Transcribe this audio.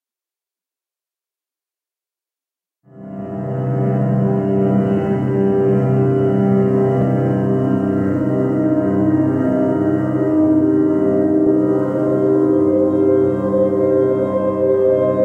(no speech)